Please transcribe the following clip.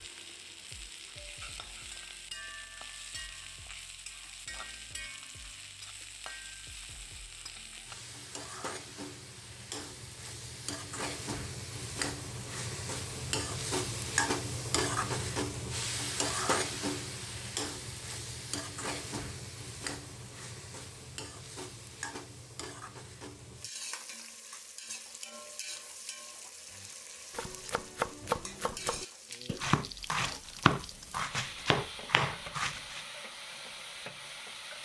(no speech)